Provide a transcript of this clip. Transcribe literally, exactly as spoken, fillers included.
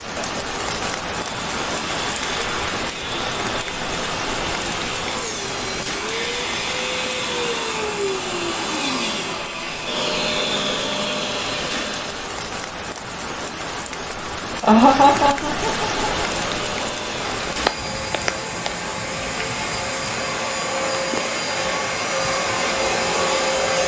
(no speech)